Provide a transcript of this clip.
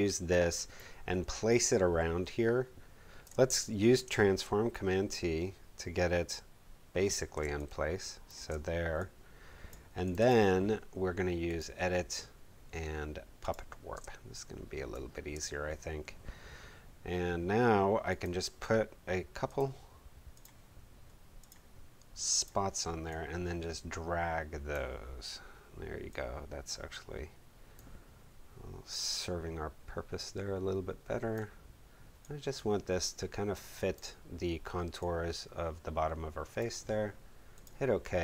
use this and place it around here. Let's use transform, Command T, to get it basically in place. So there. And then we're going to use edit and puppet warp. This is going to be a little bit easier, I think. And now I can just put a couple spots on there and then just drag those. There you go. That's actually serving our purpose there a little bit better. I just want this to kind of fit the contours of the bottom of our face there. Hit OK.